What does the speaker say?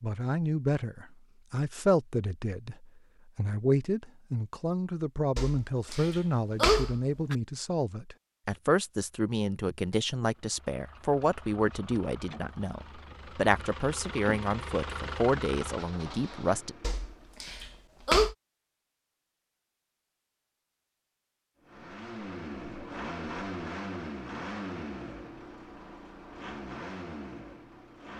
But I knew better. I felt that it did, and I waited and clung to the problem until further knowledge would enable me to solve it. At first, this threw me into a condition like despair. For what we were to do, I did not know. But after persevering on foot for 4 days along the deep, rusted...